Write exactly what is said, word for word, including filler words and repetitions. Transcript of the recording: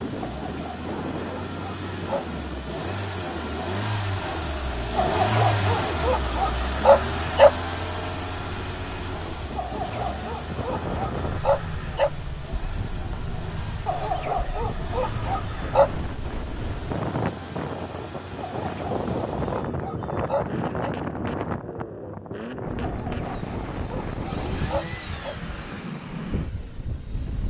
(no speech)